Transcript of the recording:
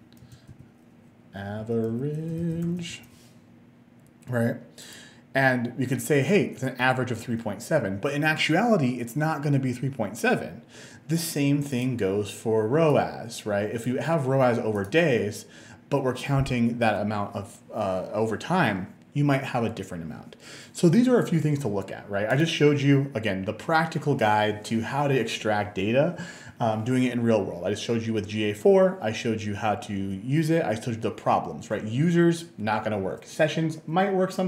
average, right? And you could say, hey, it's an average of 3.7, but in actuality, it's not going to be 3.7. The same thing goes for ROAS, right? If you have ROAS over days, but we're counting that amount of over time, you might have a different amount. So these are a few things to look at, right? I just showed you, again, the practical guide to how to extract data, doing it in real world. I just showed you with GA4, I showed you how to use it, I showed you the problems, right? Users, not gonna work. Sessions might work sometimes.